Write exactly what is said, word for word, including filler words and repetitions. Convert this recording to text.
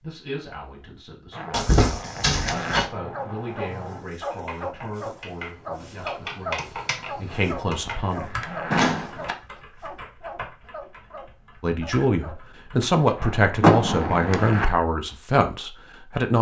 This is Allie to the Synthesis Project. As we spoke, Lily Gale and Grace Crawley turned a corner on the Guestwick Road and came close upon her. Lady Julia, and somewhat protected also by her own powers of fence, had it not